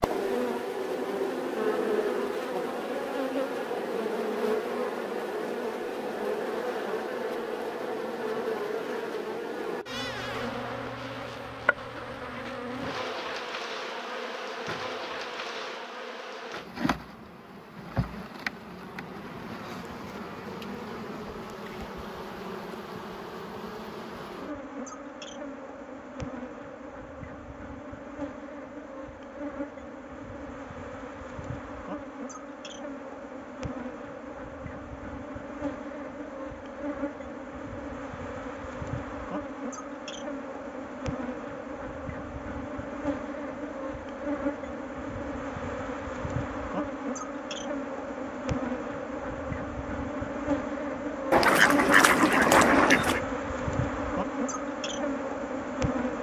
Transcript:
(no speech)